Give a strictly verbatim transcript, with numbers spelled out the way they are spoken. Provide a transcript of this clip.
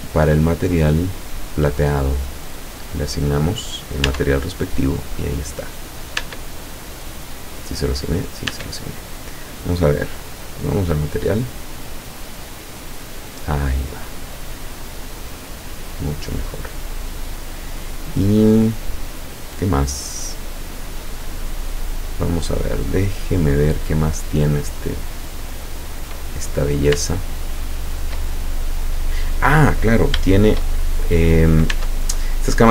Para el material plateado le asignamos el material respectivo y ahí está. Si se lo asigné, sí se lo asigné. Vamos a ver, vamos al material. Ahí va, mucho mejor. Y qué más, vamos a ver, déjeme ver qué más tiene este esta belleza. Ah, claro, tiene eh, estas cámaras